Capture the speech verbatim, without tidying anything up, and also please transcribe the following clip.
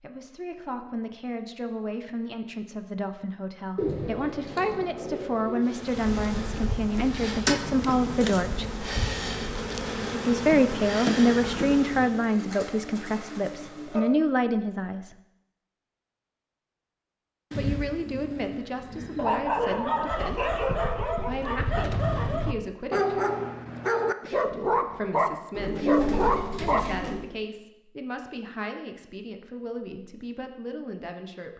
It was three o'clock when the carriage drove away from the entrance of the Dolphin Hotel. It wanted five minutes to four when Mister Dunbar and his companion entered the handsome hall of the George. He was very pale, and there were strange hard lines about his compressed lips, and a new light in his eyes. But you really do admit the justice of what I have said in his defense? I am happy, if he is acquitted. From Missus Smith. And if that is the case, it must be highly expedient for Willoughby to be but little in Devonshire at present.